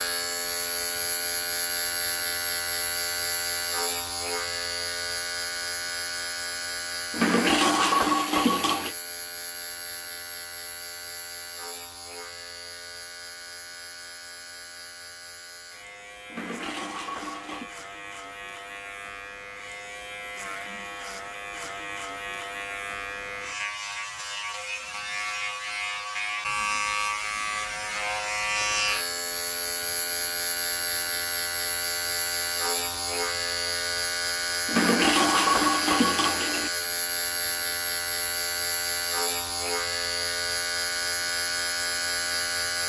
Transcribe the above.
(no speech)